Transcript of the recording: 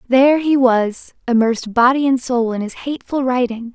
There he was, immersed body and soul in his hateful writing,